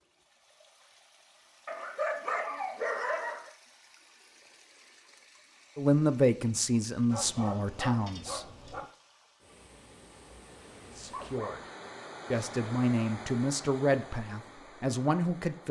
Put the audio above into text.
Fill in the vacancies in the smaller towns. Secure. Suggested my name to Mr. Redpath as one who could